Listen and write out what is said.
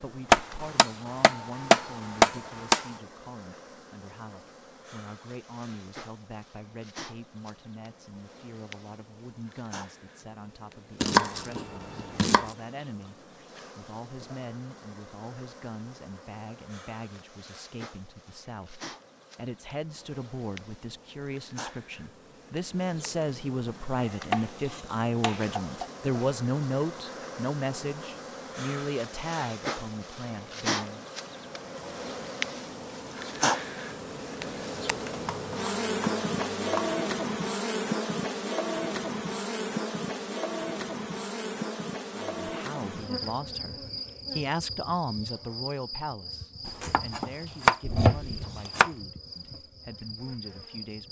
But we took part in the long, wonderful, and ridiculous siege of Corinth under Halleck, when our great army was held back by red tape, martinets, and the fear of a lot of wooden guns that sat on top of the enemy's breastworks, while that enemy, with all his men and with all his guns and baggage, was escaping to the south. At its head stood a board with this curious inscription: "This man says he was a private in the 5th Iowa Regiment." There was no note, no message, merely a tag upon the plant bearing and how he had lost her. He asked alms at the royal palace, and there he was given money to buy food, and had been wounded a few days